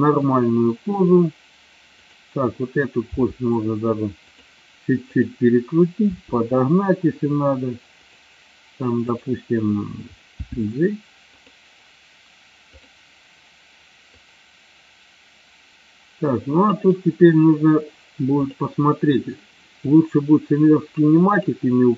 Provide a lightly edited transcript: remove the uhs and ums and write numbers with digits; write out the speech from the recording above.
нормальную позу. Так, вот эту кость можно даже чуть-чуть перекрутить, подогнать, если надо. Там, допустим, здесь. Так, ну а тут теперь нужно будет посмотреть. Лучше будет с инверс кинематик ими